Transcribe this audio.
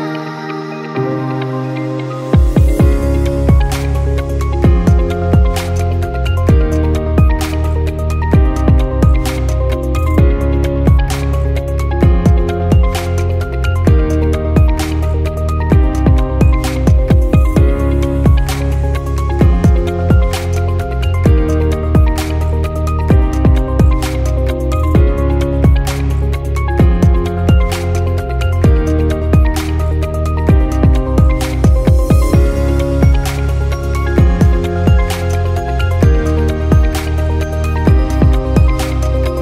(no speech)